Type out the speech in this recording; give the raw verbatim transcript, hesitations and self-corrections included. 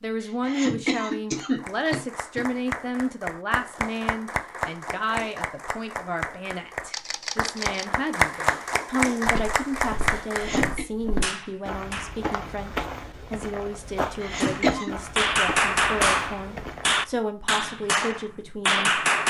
There was one who was shouting, "Let us exterminate them to the last man and die at the point of our bayonet." This man had no bayonet. Helen, but I couldn't pass the day without seeing you, he went on, speaking French, as he always did to avoid using his stick-dress and chloroform, so impossibly frigid between them.